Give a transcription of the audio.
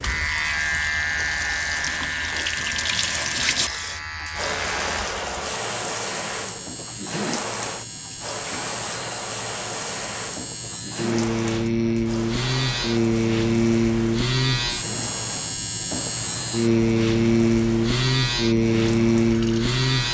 (no speech)